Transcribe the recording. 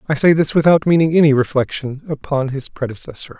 I say this without meaning any reflection upon his predecessor.